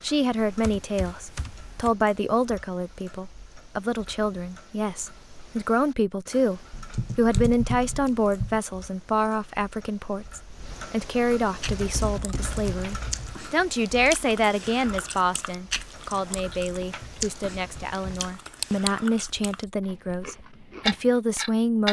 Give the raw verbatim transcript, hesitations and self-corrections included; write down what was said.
She had heard many tales, told by the older colored people, of little children, yes, and grown people too, who had been enticed on board vessels in far-off African ports, and carried off to be sold into slavery. "Don't you dare say that again, Miss Boston," called May Bailey, who stood next to Eleanor. Monotonous chant of the Negroes, and feel the swaying motion